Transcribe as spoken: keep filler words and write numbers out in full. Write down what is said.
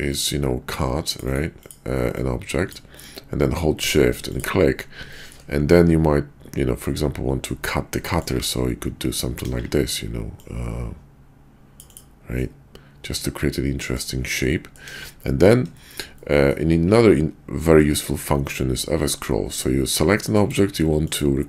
is, you know, card, right? Uh, an object, and then hold shift and click, and then you might, you know, for example, want to cut the cutter, so you could do something like this, you know, uh, right? Just to create an interesting shape. And then uh, in another in very useful function is F S scroll. So you select an object you want to